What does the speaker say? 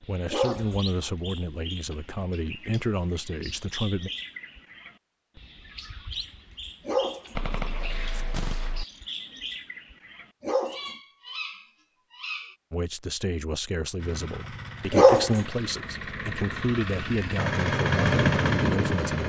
When a certain one of the subordinate ladies of the comedy entered on the stage, the trumpet... which the stage was scarcely visible, taking excellent places, and concluded that he had gotten them for the influence of